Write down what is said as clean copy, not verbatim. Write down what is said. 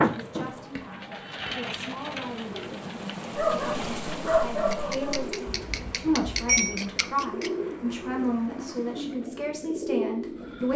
is just enough for a small ride in the city. I can sit beside her pale as death, too much frightened even to cry, and tremble so that she can scarcely stand.